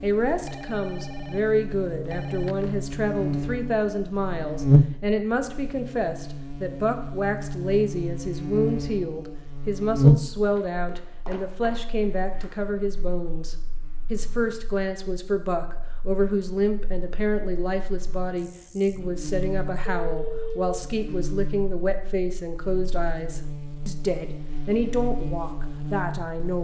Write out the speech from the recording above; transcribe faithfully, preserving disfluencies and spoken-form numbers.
A rest comes very good after one has traveled three thousand miles, and it must be confessed that Buck waxed lazy as his wounds healed, his muscles swelled out, and the flesh came back to cover his bones. His first glance was for Buck, over whose limp and apparently lifeless body Nig was setting up a howl, while Skeet was licking the wet face and closed eyes. "He's dead, and he don't walk, that I know."